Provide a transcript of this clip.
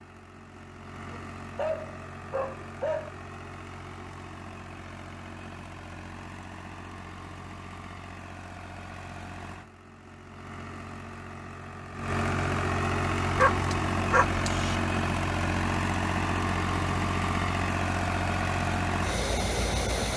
(no speech)